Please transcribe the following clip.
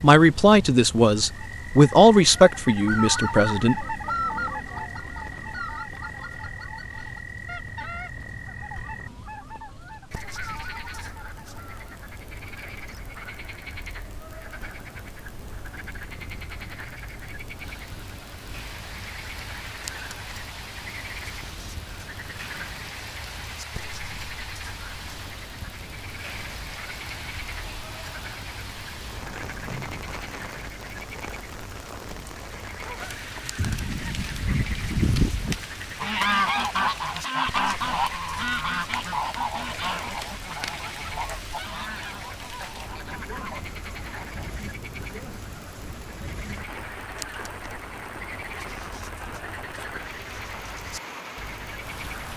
My reply to this was, "With all respect for you, Mr. President,